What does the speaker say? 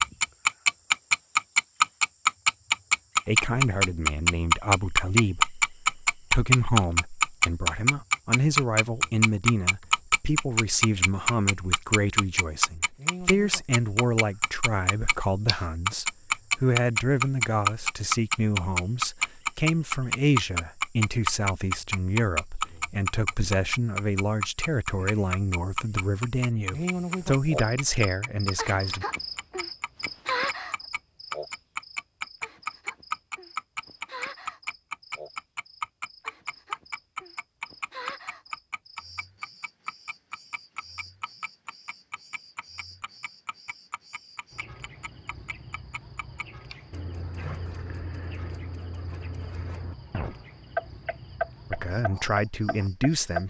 A kind-hearted man named Abu Talib took him home and brought him up. On his arrival in Medina, people received Muhammad with great rejoicing. A fierce and warlike tribe called the Huns, who had driven the Goths to seek new homes, came from Asia into southeastern Europe and took possession of a large territory lying north of the river Danube. So he dyed his hair and disguised and tried to induce them